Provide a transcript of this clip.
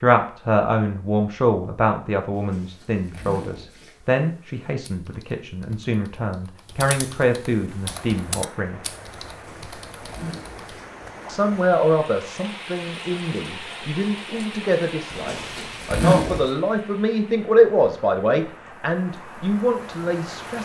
wrapped her own warm shawl about the other woman's thin shoulders. Then she hastened to the kitchen and soon returned, carrying a tray of food and a steaming hot drink. Somewhere or other, something in me you didn't altogether dislike. I can't for the life of me think what it was, by the way, and you want to lay stress